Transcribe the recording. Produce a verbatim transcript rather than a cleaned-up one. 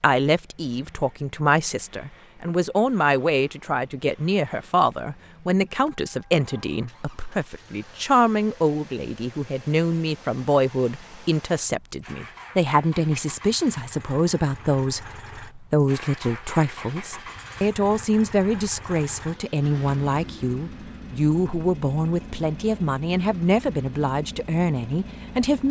I left Eve talking to my sister, and was on my way to try to get near her father, when the Countess of Enterdean, a perfectly charming old lady who had known me from boyhood, intercepted me. They hadn't any suspicions, I suppose, about those, those little trifles? It all seems very disgraceful to anyone like you. You who were born with plenty of money and have never been obliged to earn any, and have